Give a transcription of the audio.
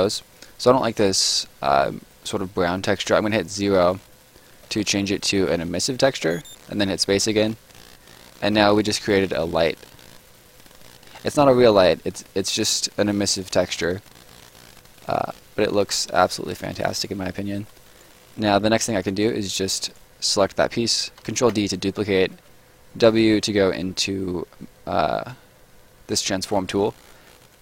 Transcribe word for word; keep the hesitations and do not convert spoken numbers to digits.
So I don't like this uh, sort of brown texture. I'm going to hit zero to change it to an emissive texture, and then hit space again. And now we just created a light. It's not a real light, it's, it's just an emissive texture. Uh, but it looks absolutely fantastic in my opinion. Now the next thing I can do is just select that piece, control D to duplicate, W to go into uh, this transform tool,